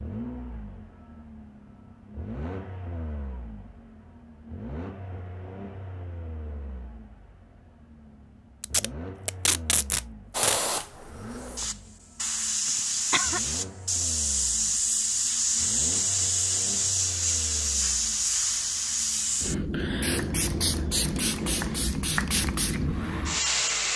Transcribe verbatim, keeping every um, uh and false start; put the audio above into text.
(no speech)